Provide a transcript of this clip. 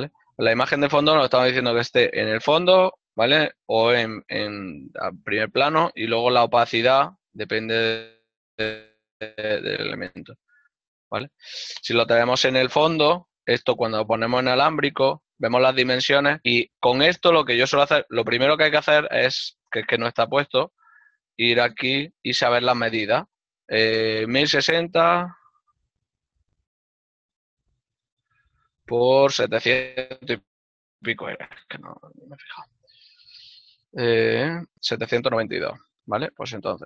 La imagen de fondo nos estamos diciendo que esté en el fondo, ¿vale? O en primer plano, y luego la opacidad depende del elemento, ¿vale? Si lo tenemos en el fondo, esto cuando lo ponemos en alámbrico, vemos las dimensiones, y con esto lo que yo suelo hacer, lo primero que hay que hacer es, que no está puesto, ir aquí y saber las medidas. 1060 por 700 y pico era, que no me he fijado. 792, ¿vale? Pues entonces,